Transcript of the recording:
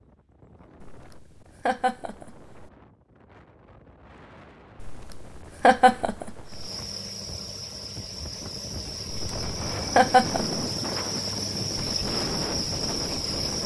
(no speech)